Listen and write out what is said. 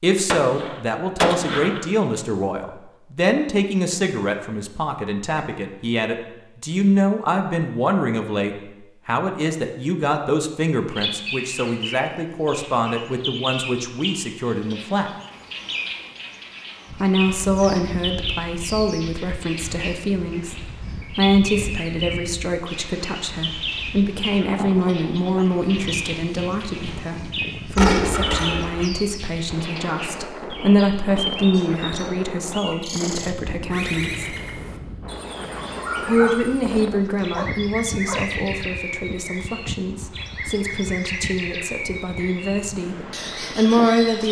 If so, that will tell us a great deal, Mr. Royal. Then, taking a cigarette from his pocket and tapping it, he added, Do you know, I've been wondering of late how it is that you got those fingerprints which so exactly corresponded with the ones which we secured in the flat. I now saw and heard the play solely with reference to her feelings. I anticipated every stroke which could touch her, and became every moment more and more interested and delighted with her, from the perception that my anticipations were just, and that I perfectly knew how to read her soul and interpret her countenance. Who had written the Hebrew grammar and was himself author of a treatise on fluxions, since presented to and accepted by the university, and moreover the